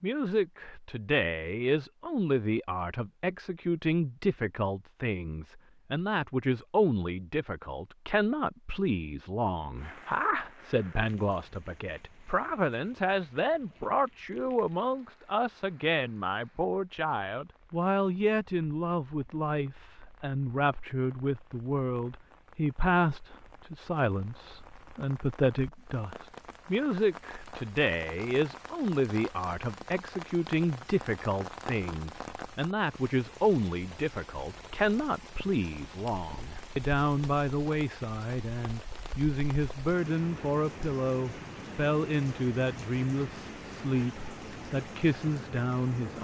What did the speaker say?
Music today is only the art of executing difficult things, and that which is only difficult cannot please long. "Ha!" said Pangloss to Paquette. "Providence has then brought you amongst us again, my poor child." While yet in love with life, and raptured with the world, he passed to silence and pathetic dust. Music today is only the art of executing difficult things, and that which is only difficult cannot please long. Down by the wayside, and, using his burden for a pillow, fell into that dreamless sleep that kisses down his